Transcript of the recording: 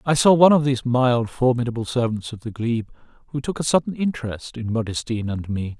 I saw one of these mild, formidable servants of the glebe, who took a sudden interest in Modestine and me,